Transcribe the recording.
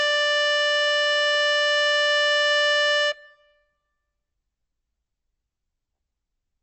(no speech)